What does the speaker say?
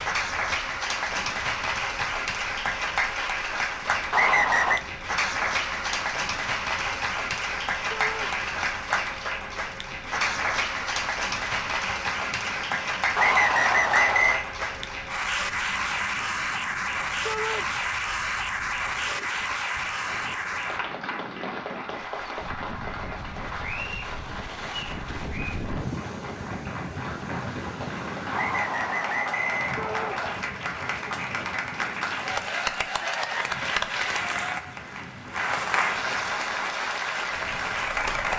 (no speech)